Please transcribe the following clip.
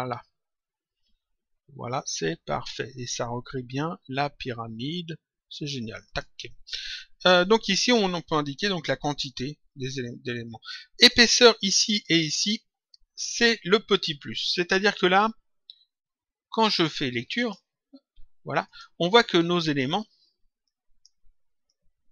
Voilà. Voilà, c'est parfait. Et ça recrée bien la pyramide. C'est génial. Tac. Donc ici, on peut indiquer donc la quantité des éléments. Épaisseur ici et ici, c'est le petit plus. C'est-à-dire que là, quand je fais lecture, voilà, on voit que nos éléments